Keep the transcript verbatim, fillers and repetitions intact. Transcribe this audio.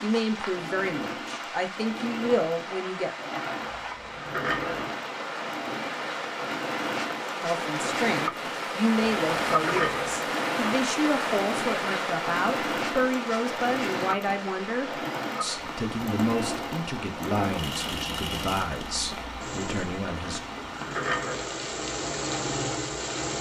You may improve very much. I think you will when you get there. Health and strength. You may live for years. Did they shoot a hole so it might drop out? Queried Rosebud in wide-eyed wonder. Taking the most intricate lines which he could devise, returning on his